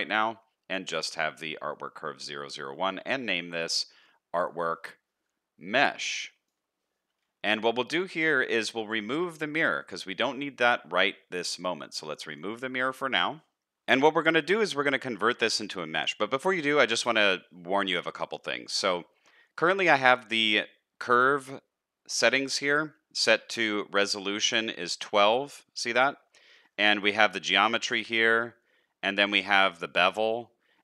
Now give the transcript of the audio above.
right now and just have the artwork curve 001 and name this artwork mesh. And what we'll do here is we'll remove the mirror because we don't need that right this moment. So let's remove the mirror for now. And what we're going to do is we're going to convert this into a mesh. But before you do, I just want to warn you of a couple things. So currently I have the curve settings here set to resolution is 12. See that? And we have the geometry here. And then we have the bevel.